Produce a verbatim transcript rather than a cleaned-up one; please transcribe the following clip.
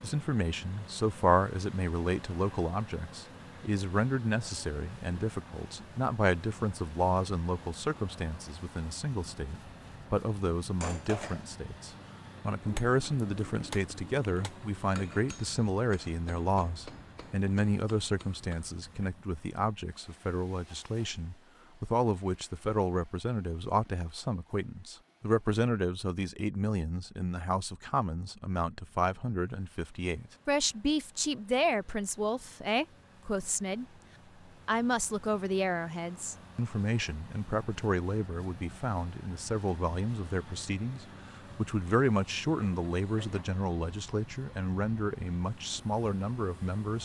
This information, so far as it may relate to local objects, is rendered necessary and difficult not by a difference of laws and local circumstances within a single state, but of those among different states. On a comparison of the different states together, we find a great dissimilarity in their laws, and in many other circumstances connected with the objects of federal legislation, with all of which the federal representatives ought to have some acquaintance. The representatives of these eight millions in the House of Commons amount to five hundred fifty-eight. Fresh beef cheap there, Prince Wolf, eh? Quoth Smid. I must look over the arrowheads. Information and preparatory labor would be found in the several volumes of their proceedings, which would very much shorten the labors of the general legislature and render a much smaller number of members